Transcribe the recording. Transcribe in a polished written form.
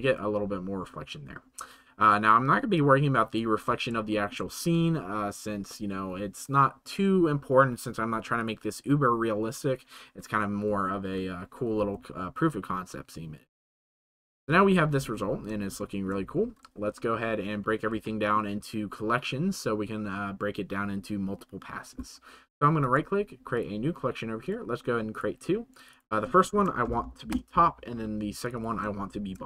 get a little bit more reflection there. Now, I'm not going to be worrying about the reflection of the actual scene, since, you know, it's not too important, since I'm not trying to make this uber realistic. It's kind of more of a cool little proof of concept scene. So now we have this result, and it's looking really cool. Let's go ahead and break everything down into collections, so we can break it down into multiple passes. So I'm going to right click, create a new collection over here. Let's go ahead and create 2. The first one I want to be top, and then the second one I want to be bottom.